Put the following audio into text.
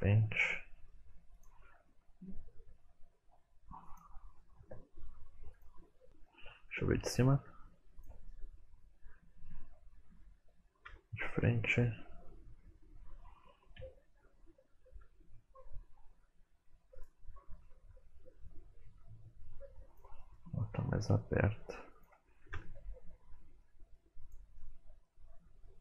bench. Deixa eu ver de cima. De frente. Tá mais aberto.